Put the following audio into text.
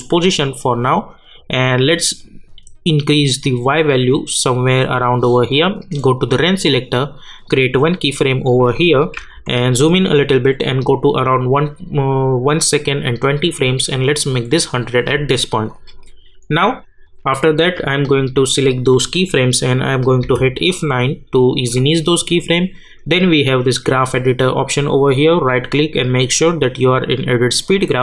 position for now, and let's increase the Y value somewhere around over here. Go to the range selector, create one keyframe over here, and zoom in a little bit and go to around 1 second and 20 frames, and let's make this 100 at this point. Now after that, I'm going to select those keyframes and I'm going to hit F9 to ease those keyframes. Then we have this graph editor option over here. Right click and make sure that you are in edit speed graph.